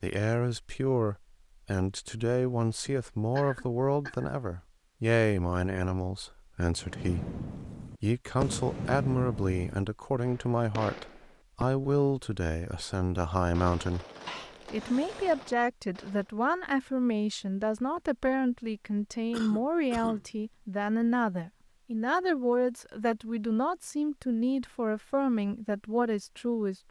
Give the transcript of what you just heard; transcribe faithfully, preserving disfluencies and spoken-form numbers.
The air is pure, and today one seeth more of the world than ever. Yea, mine animals, answered he, ye counsel admirably and according to my heart. I will today ascend a high mountain. It may be objected that one affirmation does not apparently contain more reality than another. In other words, that we do not seem to need for affirming that what is true is